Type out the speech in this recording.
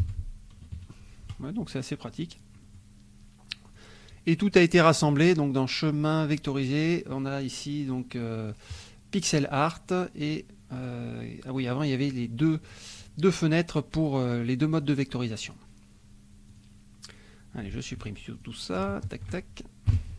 Ouais, donc c'est assez pratique. Et tout a été rassemblé donc dans chemin vectorisé. On a ici donc pixel art et ah oui, avant il y avait les deux fenêtres pour les deux modes de vectorisation. Allez, je supprime tout ça, tac tac.